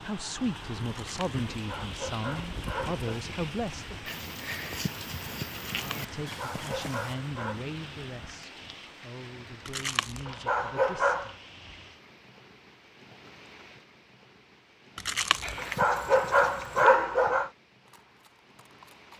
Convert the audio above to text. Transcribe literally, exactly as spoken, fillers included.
How sweet is mortal sovereignty from some, others how blessed. Take the cash in hand and wave the rest. Oh, the grave music of a distant.